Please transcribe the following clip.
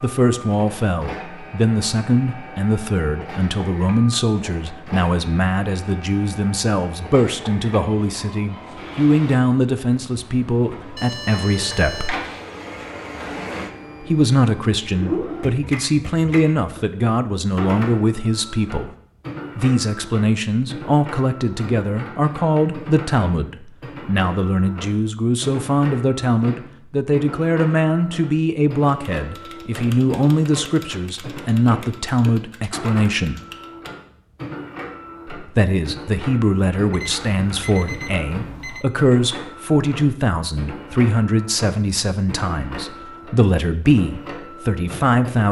The first wall fell, then the second and the third, until the Roman soldiers, now as mad as the Jews themselves, burst into the holy city, hewing down the defenseless people at every step. He was not a Christian, but he could see plainly enough that God was no longer with his people. These explanations, all collected together, are called the Talmud. Now the learned Jews grew so fond of their Talmud that they declared a man to be a blockhead if he knew only the scriptures and not the Talmud explanation. That is, the Hebrew letter which stands for A occurs 42,377 times, the letter B 35,000